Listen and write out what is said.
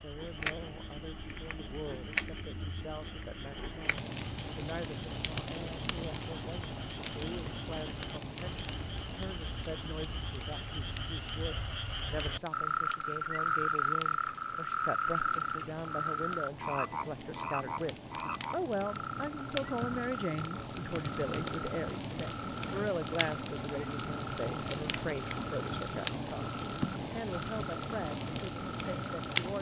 There is no other people in the world except that yourself at that next time. Tonight it's going to come and see that relationship for you and slide a couple minutes. Heard the bed noises she got through some deep wood, never stopping till she gave her own gable room, where she sat breathlessly down by her window and tried to collect her scattered wits. Oh well, I can still call her Mary Jane, retorted Billy with airy disdain. Marilla glanced at the radiant young face and refrained from further sarcastic thoughts. His hand was held by Fred, and taking his face steps toward